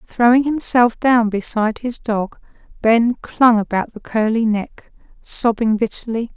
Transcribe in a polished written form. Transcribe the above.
Throwing himself down beside his dog, Ben clung about the curly neck, sobbing bitterly.